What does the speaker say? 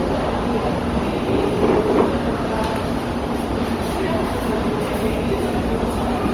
(no speech)